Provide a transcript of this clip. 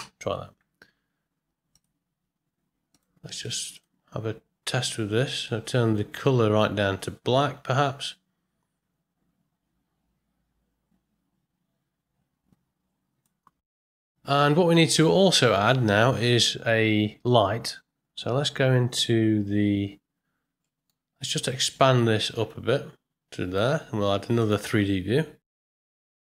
Try that. Let's just have a test with this. So turn the color right down to black, perhaps. And what we need to also add now is a light. So let's go into the, let's just expand this up a bit to there, and we'll add another 3D view.